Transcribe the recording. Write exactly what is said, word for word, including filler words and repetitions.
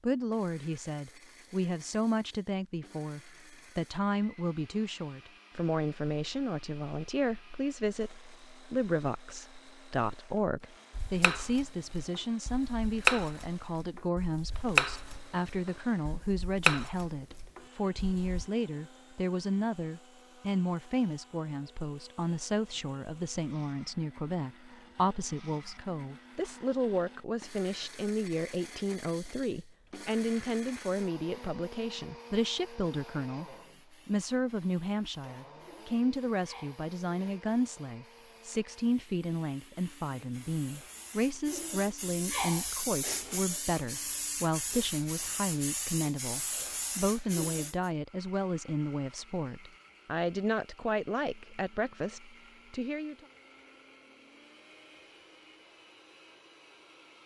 "Good Lord," he said, "we have so much to thank thee for. The time will be too short." For more information or to volunteer, please visit LibriVox dot org. They had seized this position some time before and called it Gorham's Post, after the colonel whose regiment held it. Fourteen years later, there was another and more famous Gorham's Post on the south shore of the Saint Lawrence near Quebec, opposite Wolfe's Cove. This little work was finished in the year eighteen oh three and intended for immediate publication. But a shipbuilder colonel, Meserve of New Hampshire, came to the rescue by designing a gun sleigh, sixteen feet in length and five in the beam. Races, wrestling, and quoits were better, while fishing was highly commendable, both in the way of diet as well as in the way of sport. I did not quite like, at breakfast, to hear you talk.